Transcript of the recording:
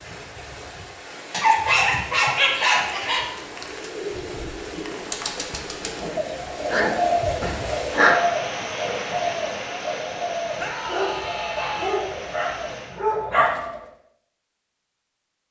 (no speech)